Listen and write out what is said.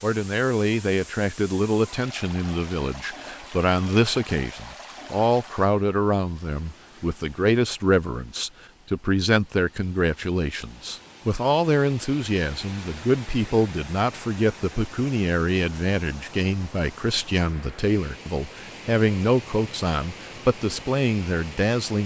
Ordinarily they attracted little attention in the village, but on this occasion all crowded around them with the greatest reverence to present their congratulations. With all their enthusiasm, the good people did not forget the pecuniary advantage gained by Christian the tailor, having no coats on, but displaying their dazzling